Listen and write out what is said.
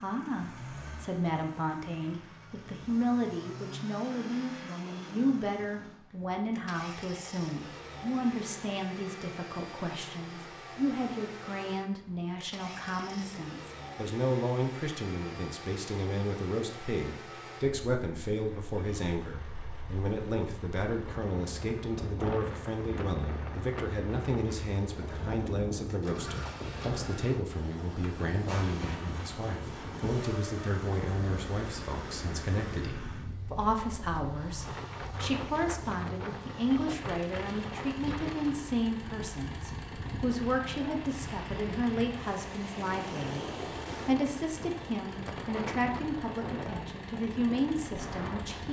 "Ah," said Madame Fontaine, with the humility which no living woman knew better when and how to assume, "you understand these difficult questions. You have your grand national common sense." As no lawing Christian would against basting a man with a roast pig, Dick's weapon failed before his anger, and when at length the battered colonel escaped into the door of a friendly dwelling, the victor had nothing in his hands but the hind legs of the roaster. Across the table from me will be a Grand Army man and his wife, going to visit their boy Elmer's wife's folks in Schenectady. Office hours, she corresponded with the English writer on the treatment of insane persons, whose work she had discovered in her late husband's library, and assisted him in attracting public attention to the humane system which